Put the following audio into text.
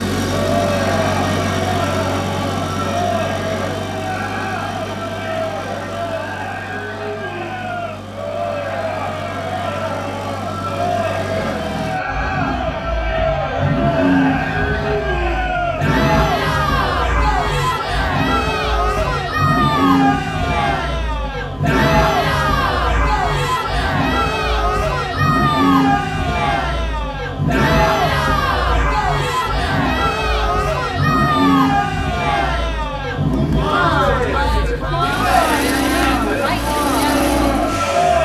(no speech)